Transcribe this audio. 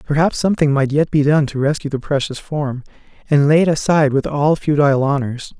Perhaps something might yet be done to rescue the precious form, and lay it aside with all futile honors.